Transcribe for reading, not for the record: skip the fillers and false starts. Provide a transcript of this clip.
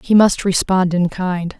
He must respond in kind.